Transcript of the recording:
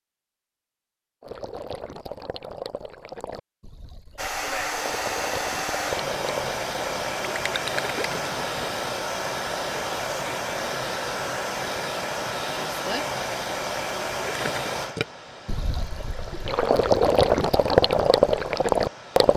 (no speech)